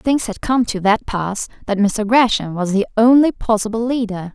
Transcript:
Things had come to that pass that Mr. Gresham was the only possible leader.